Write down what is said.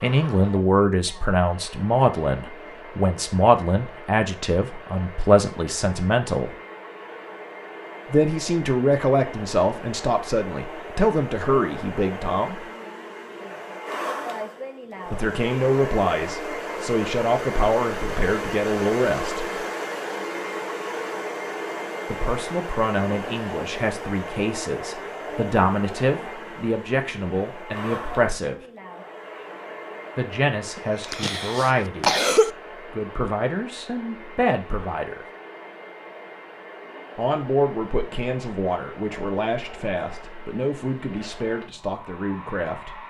In England, the word is pronounced maudlin, whence maudlin, adjective, unpleasantly sentimental. Then he seemed to recollect himself and stopped suddenly. "Tell them to hurry," he begged Tom. But there came no replies, so he shut off the power and prepared to get a little rest. The personal pronoun in English has three cases: the dominative, the objectionable, and the oppressive. The genus has two varieties: good providers and bad providers. On board were put cans of water, which were lashed fast, but no food could be spared to stock the rude craft.